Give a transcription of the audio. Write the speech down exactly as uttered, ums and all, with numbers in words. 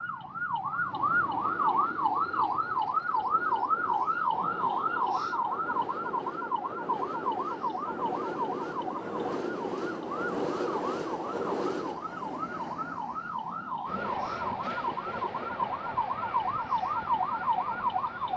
(no speech)